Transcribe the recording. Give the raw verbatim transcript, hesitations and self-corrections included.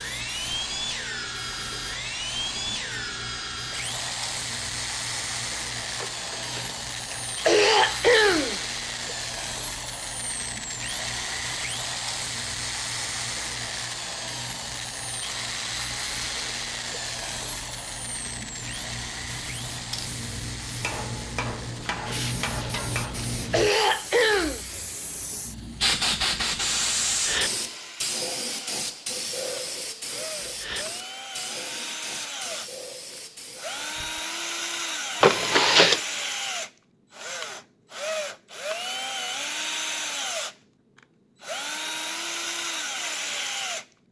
(no speech)